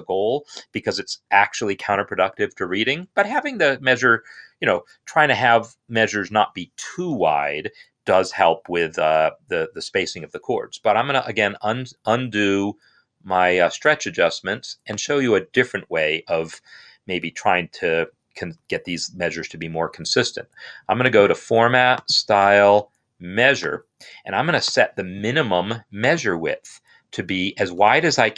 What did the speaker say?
goal because it's actually counterproductive to reading. But having the measure, trying to have measures not be too wide does help with the spacing of the chords. But I'm going to, again, undo my stretch adjustments and show you a different way of maybe trying to get these measures to be more consistent. I'm going to go to Format, Style, Measure, and I'm going to set the minimum measure width to be as wide as I